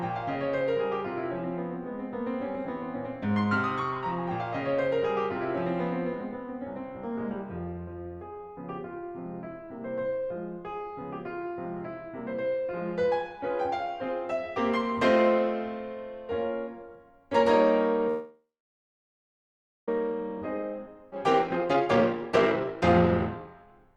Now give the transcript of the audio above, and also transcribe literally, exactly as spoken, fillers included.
(no speech)